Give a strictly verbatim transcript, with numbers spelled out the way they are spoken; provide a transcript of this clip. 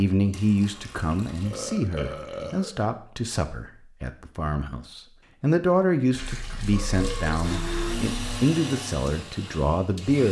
Evening he used to come and see her, and stop to supper at the farmhouse. And the daughter used to be sent down into the cellar to draw the beer